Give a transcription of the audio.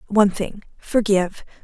One thing, forgive.